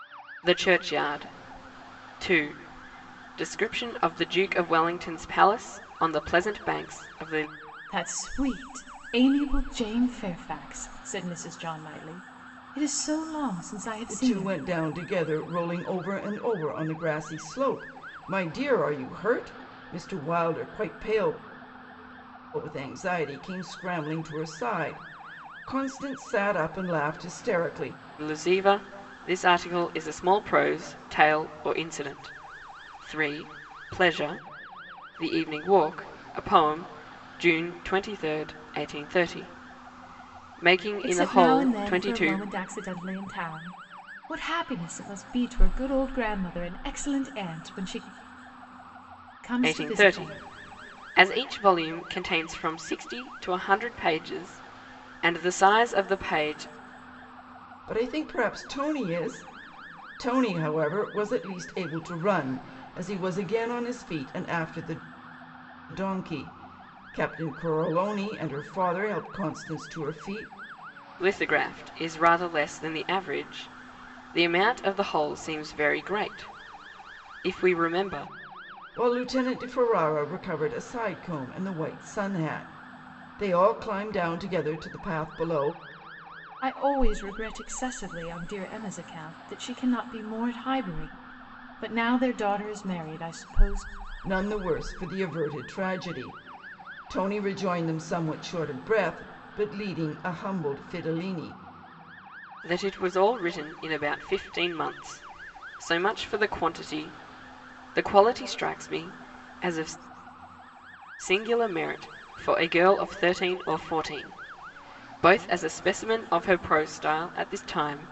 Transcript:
The Churchyard. 2. Description of the Duke of Wellington's palace on the pleasant banks of the... That sweet, amiable Jane Fairfax, said Mrs. John Knightley. It is so long since I have seen her. The two went down together, rolling over and over on the grassy slope. My dear, are you hurt? Mr. Wilder, quite pale but with anxiety, came scrambling to her side. Constance sat up and laughed hysterically. Luciva, this article is a small prose, tale, or incident. 3. Pleasure. The Evening Walk, a poem, June 23rd, 1830. Making in the whole 22. For a moment accidentally in town. What happiness it must be to her good old grandmother and excellent aunt when she comes 1830. To visit. As each volume contains from 60 to 100 pages, and the size of the page. But I think perhaps Tony is. Tony, however, was at least able to run, as he was again on his feet and after the donkey. Captain Corleone and her father helped Constance to her feet. Lithographed is rather less than the average. The amount of the whole seems very great, if we remember. While Lieutenant de Ferrara recovered a side comb and the white sun hat. They all climbed down together to the path below. I always regret excessively on dear Emma's account that she cannot be more at Highbury. But now their daughter is married, I suppose. None the worse for the averted tragedy. Tony rejoined them somewhat short of breath, but leading a humbled Fidilini. That it was all written in about 15 months. So much for the quantity. The quality strikes me as of singular merit for a girl of 13 or 14, both as a specimen of her prose style at this time